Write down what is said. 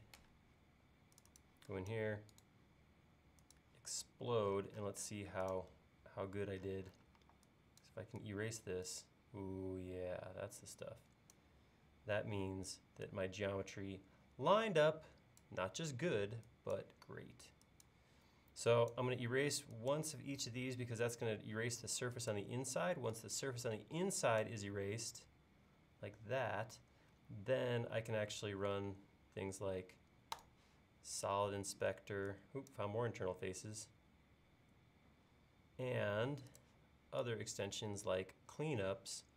Go in here, explode, and let's see how good I did. So if I can erase this, ooh yeah, that's the stuff. That means that my geometry lined up, not just good, but great. So I'm going to erase once of each of these because that's going to erase the surface on the inside. Once the surface on the inside is erased, like that, then I can actually run things like solid inspector, found more internal faces, and other extensions like cleanups